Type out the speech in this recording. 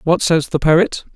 What says the poet?